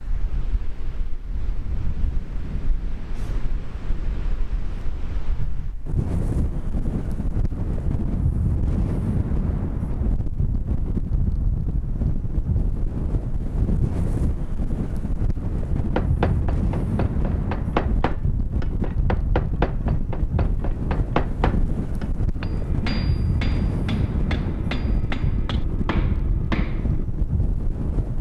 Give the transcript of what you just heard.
(no speech)